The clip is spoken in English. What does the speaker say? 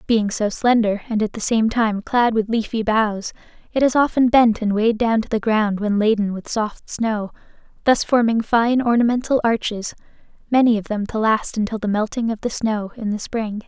Being so slender and at the same time clad with leafy boughs, it is often bent and weighed down to the ground when laden with soft snow, thus forming fine ornamental arches, many of them to last until the melting of the snow in the spring.